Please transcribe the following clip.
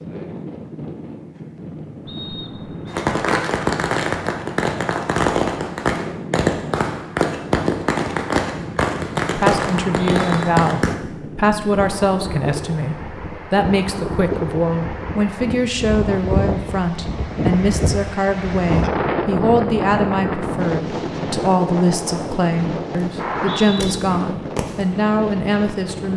Past interview and vow. Past what ourselves can estimate. That makes the quick of woe. When figures show their royal front, and mists are carved away, behold the atom I preferred to all the lists of clay. The gem was gone, and now an amethyst remains.